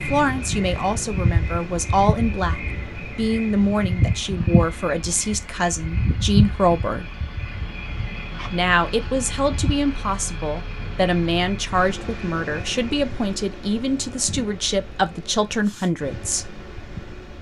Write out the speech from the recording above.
Florence, you may also remember, was all in black, being the mourning that she wore for a deceased cousin, Jean Hurlburt. Now, it was held to be impossible that a man charged with murder should be appointed even to the stewardship of the Chiltern Hundreds.